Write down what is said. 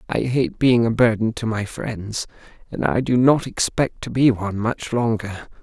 I hate being a burden to my friends, and I do not expect to be one much longer.